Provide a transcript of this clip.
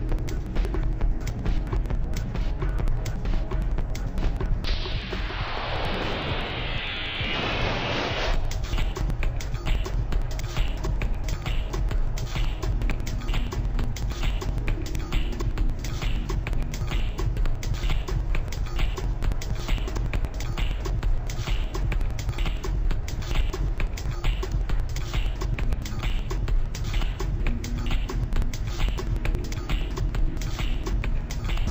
(no speech)